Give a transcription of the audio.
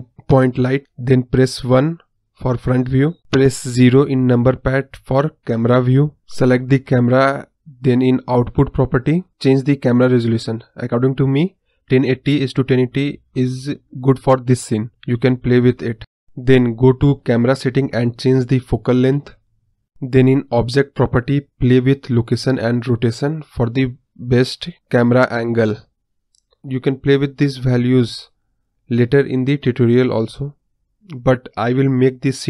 point light, then press 1 for front view, press 0 in number pad for camera view, select the camera, then in output property change the camera resolution. According to me 1080:1080 is good for this scene. You can play with it. Then go to camera setting and change the focal length. Then in object property play with location and rotation for the best camera angle. You can play with these values later in the tutorial also, but I will make this